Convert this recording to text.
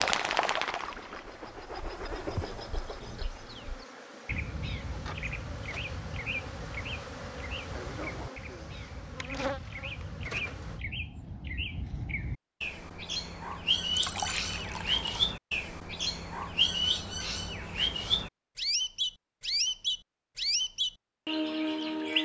(no speech)